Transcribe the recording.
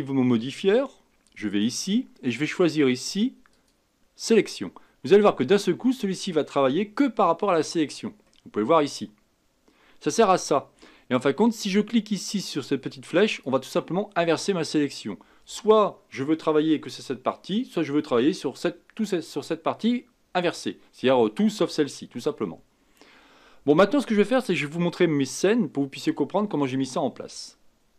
mon modifieur, je vais ici et je vais choisir ici sélection. Vous allez voir que d'un seul coup, celui-ci va travailler que par rapport à la sélection. Vous pouvez voir ici. Ça sert à ça. Et en fin de compte, si je clique ici sur cette petite flèche, on va tout simplement inverser ma sélection. Soit je veux travailler que c'est cette partie, soit je veux travailler sur cette partie inversée. C'est-à-dire tout sauf celle-ci, tout simplement. Bon, maintenant ce que je vais faire, c'est que je vais vous montrer mes scènes pour que vous puissiez comprendre comment j'ai mis ça en place.